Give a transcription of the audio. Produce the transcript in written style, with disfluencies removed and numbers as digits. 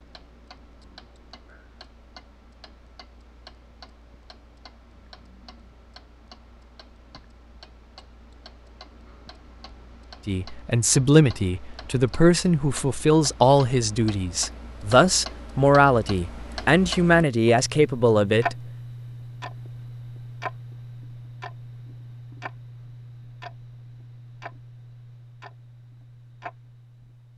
and sublimity to the person who fulfills all his duties. Thus, morality and humanity as capable of it